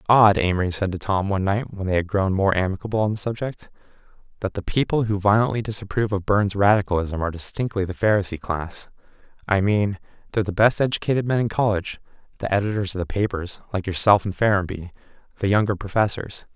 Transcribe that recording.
Odd, Amory said to Tom one night when they had grown more amicable on the subject, that the people who violently disapprove of Burns' radicalism are distinctly the Pharisee class. I mean, they're the best educated men in college, the editors of the papers, like yourself and Ferrenby, the younger professors.